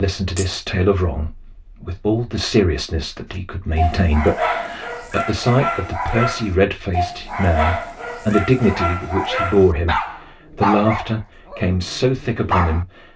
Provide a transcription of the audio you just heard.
listen to this tale of wrong with all the seriousness that he could maintain, but at the sight of the pursy, red-faced man and the dignity with which he bore him, the laughter came so thick upon him